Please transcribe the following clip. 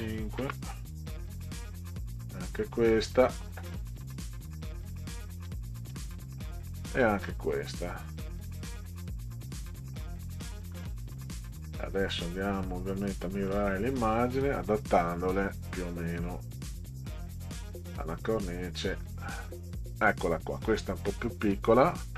5, anche questa e anche questa. Adesso andiamo ovviamente a migliorare l'immagine adattandole più o meno alla cornice. Eccola qua, questa è un po' più piccola